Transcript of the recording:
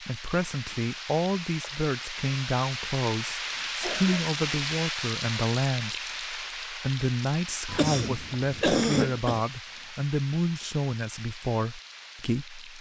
and presently all these birds came down close, skimming over the water and the land. And the night sky was left clear above, and the moon shone as before.